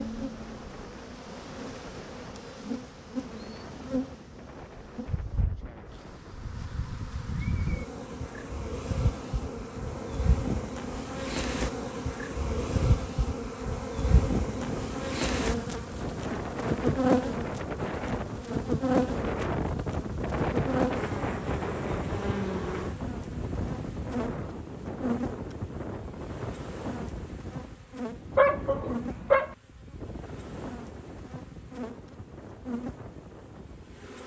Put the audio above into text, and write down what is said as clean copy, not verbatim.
(no speech)